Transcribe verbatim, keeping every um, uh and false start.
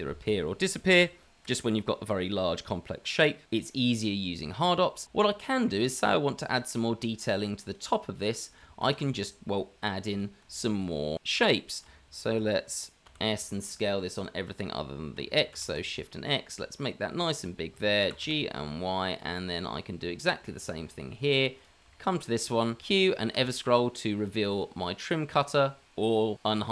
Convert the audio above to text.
either appear or disappear. Just when you've got a very large complex shape, it's easier using hard ops. What I can do is, say I want to add some more detailing to the top of this, I can just, well, add in some more shapes. So let's S and scale this on everything other than the X, so Shift and X. Let's make that nice and big there, G and Y, and then I can do exactly the same thing here. Come to this one, Q and ever scroll to reveal my trim cutter, or unhide